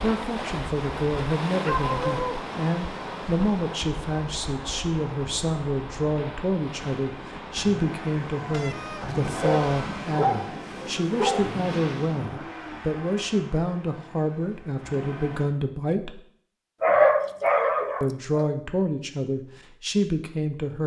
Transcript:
Her affection for the girl had never been deep, and the moment she fancied she and her son were drawing toward each other, she became to her the flawed adder. She wished the adder well, but was she bound to harbor it after it had begun to bite? Drawing toward each other, she became to her